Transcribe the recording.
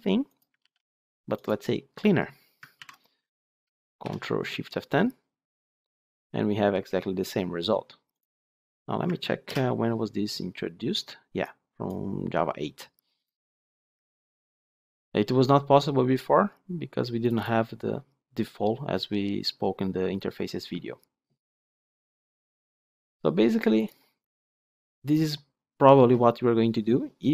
thing, but let's say cleaner. Ctrl-Shift-F10, and we have exactly the same result. Now let me check when was this introduced. Yeah, from Java 8. It was not possible before because we didn't have the default as we spoke in the interfaces video. So basically, this is probably what you are going to do if